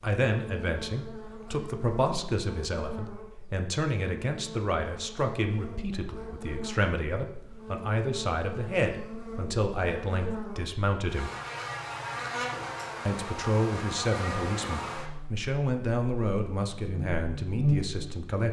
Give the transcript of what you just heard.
I then, advancing, took the proboscis of his elephant, and turning it against the rider, struck him repeatedly with the extremity of it on either side of the head, until I at length dismounted him. Night's patrol with his 7 policemen. Michel went down the road, musket in hand, to meet the assistant collector.